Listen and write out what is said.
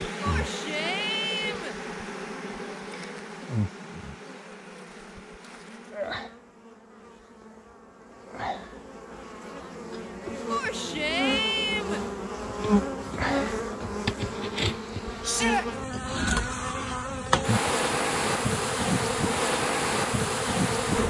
For shame! For shame! Shit!